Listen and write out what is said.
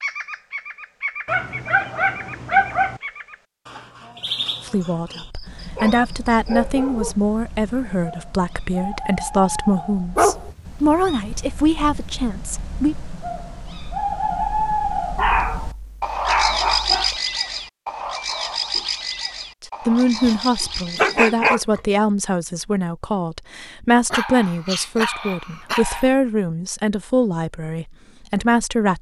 Flew up, and after that nothing was more ever heard of Blackbeard and his lost Mohuns. Tomorrow night, if we have a chance, we... The Moonhoon Hospital, for that was what the almshouses were now called. Master Blenny was first warden, with fair rooms and a full library, and Master Rat